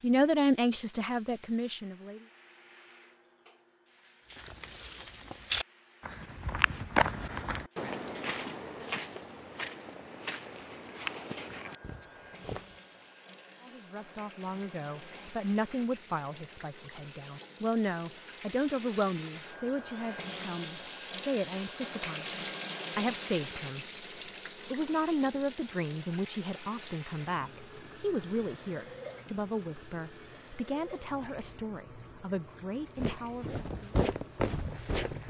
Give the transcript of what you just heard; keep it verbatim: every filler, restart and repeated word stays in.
You know that I am anxious to have that commission of Lady... Rust off long ago, but nothing would file his spiky head down. Well, no, I don't overwhelm you. Say what you have to tell me. Say it, I insist upon it. I have saved him. It was not another of the dreams in which he had often come back. He was really here, above a whisper, began to tell her a story of a great and powerful...